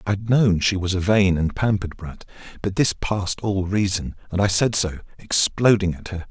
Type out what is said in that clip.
I'd known she was a vain and pampered brat, but this passed all reason, and I said so, exploding at her.